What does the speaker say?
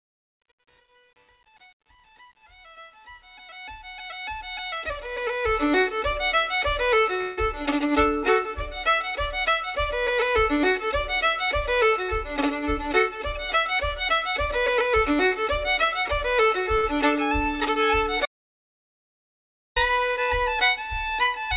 (no speech)